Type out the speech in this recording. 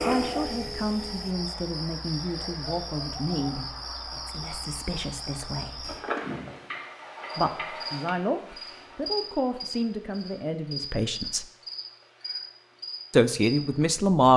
I should have come to you instead of making you two walk over to me. It's less suspicious this way. But, as I looked, little Corf seemed to come to the end of his patience. Associated with Miss Lamar